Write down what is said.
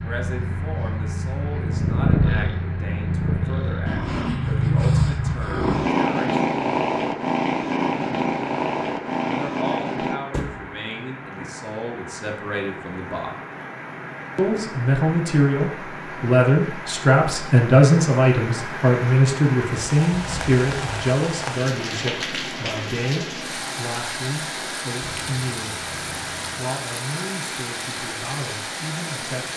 For as they form, the soul is not an act ordained to a further act, but the ultimate term of generation. Whether all the powers remain in the soul that's separated from the body. Metal material, leather, straps, and dozens of items are administered with the same spirit of jealous guardianship by day, lastly, or community, while our new spiritual knowledge even affects